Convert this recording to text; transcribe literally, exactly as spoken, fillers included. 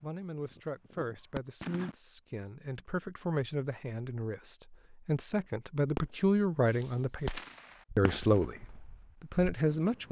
Van Emmon was struck first by the smooth skin and perfect formation of the hand and wrist, and second by the peculiar writing on the paper. Very slowly. The planet has much